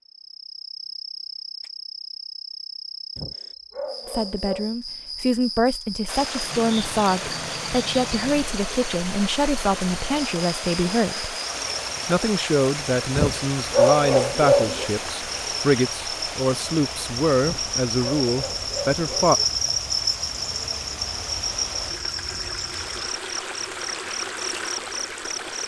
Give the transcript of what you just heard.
said the bedroom, Susan burst into such a storm of sobs that she had to hurry to the kitchen and shut herself in the pantry lest they be heard. Nothing showed that Nelson's line of battleships, frigates, or sloops were, as a rule, better fought.